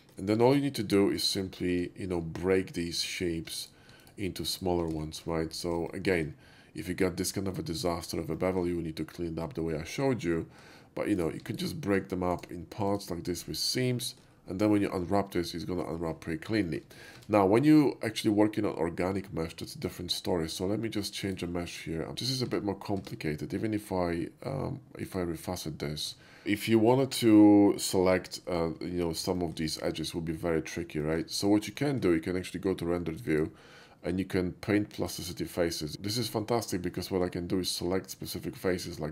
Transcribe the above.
And then all you need to do is simply, break these shapes into smaller ones, right? So again, if you got this kind of a disaster of a bevel, you need to clean it up the way I showed you. But you could just break them up in parts like this with seams, and then when you unwrap this, it's going to unwrap pretty cleanly. Now, when you actually working on organic mesh, that's a different story. So let me just change the mesh here. This is a bit more complicated, even if I refacet this. If you wanted to select, some of these edges will be very tricky, right? So what you can do, you can actually go to rendered view, and you can paint plasticity faces. This is fantastic because what I can do is select specific faces like